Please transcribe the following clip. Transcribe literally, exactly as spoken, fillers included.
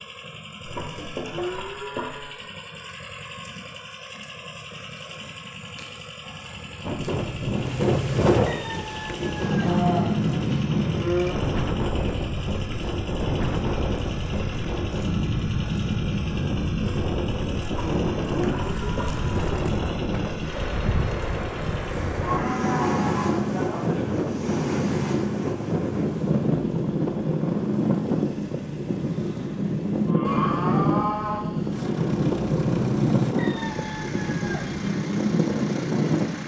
(no speech)